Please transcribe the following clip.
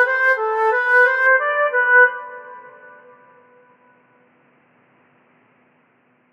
(no speech)